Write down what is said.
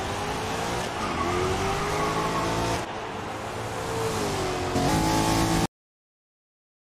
(no speech)